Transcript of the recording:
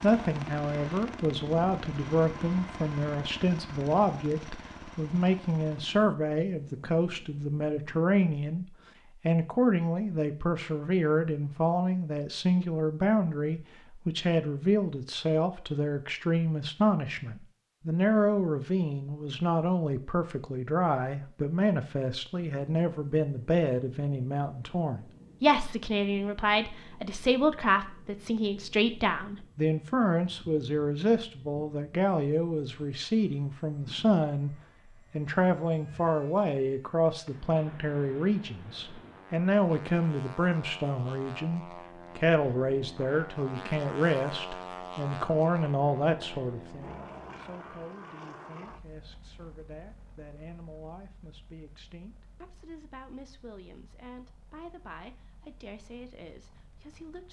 Nothing, however, was allowed to divert them from their ostensible object of making a survey of the coast of the Mediterranean, and accordingly they persevered in following that singular boundary which had revealed itself to their extreme astonishment. The narrow ravine was not only perfectly dry, but manifestly had never been the bed of any mountain torrent. "Yes," the Canadian replied, "a disabled craft that's sinking straight down." The inference was irresistible that Gallia was receding from the sun and traveling far away across the planetary regions. And now we come to the Brimstone region. Cattle raised there till you can't rest, and corn and all that sort of thing. "So cold, do you think," asked Servadac, "that animal life must be extinct?" "Perhaps it is about Miss Williams, and, by the by, I dare say it is, because he looked